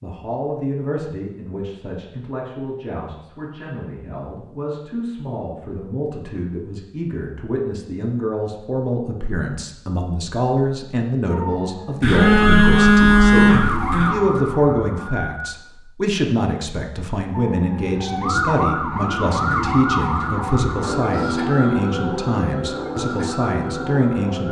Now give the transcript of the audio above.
The hall of the university in which such intellectual jousts were generally held was too small for the multitude that was eager to witness the young girl's formal appearance among the scholars and the notables of the old university city. In view of the foregoing facts, we should not expect to find women engaged in the study, much less in the teaching, of physical science during ancient times.